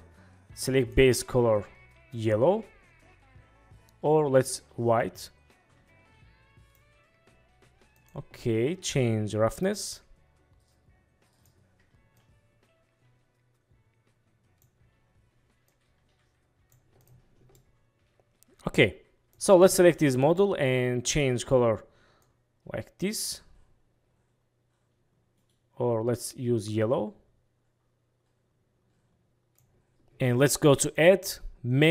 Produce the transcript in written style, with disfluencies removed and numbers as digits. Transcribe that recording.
select base color yellow, or let's white. Okay, change roughness. Okay, so let's select this model and change color like this, or let's use yellow. And let's go to add